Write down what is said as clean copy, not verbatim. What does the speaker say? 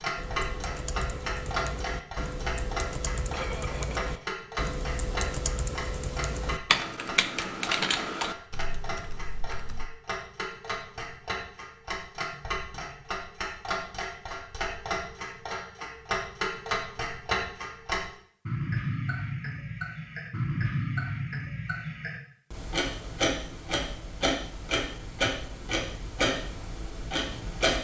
(no speech)